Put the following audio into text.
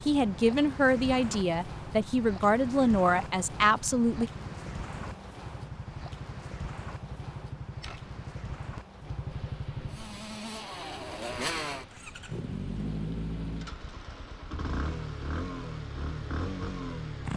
He had given her the idea that he regarded Lenora as absolutely